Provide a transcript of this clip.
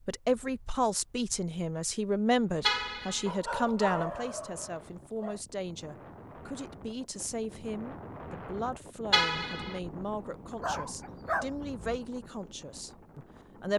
but every pulse beat in him as he remembered how she had come down and placed herself in foremost danger. Could it be to save him? The blood flowing had made Margaret conscious, dimly, vaguely conscious, and their